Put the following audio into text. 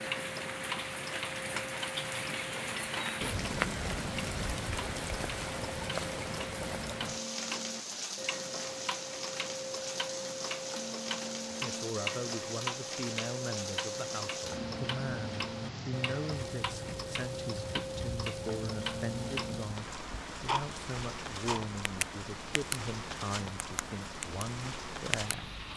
Rather with one of the female members of the household. The man who knows this sent his victim before an offended God without so much warning as would have given him time to think one prayer.